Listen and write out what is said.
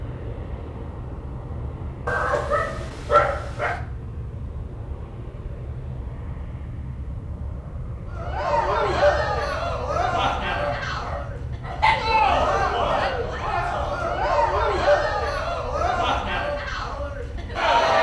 (no speech)